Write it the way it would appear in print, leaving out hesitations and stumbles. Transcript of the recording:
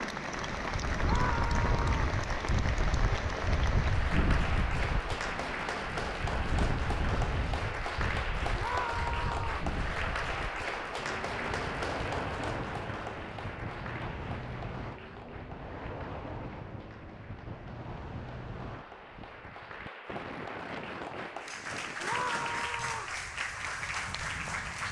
(no speech)